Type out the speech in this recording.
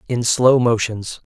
in slow motions.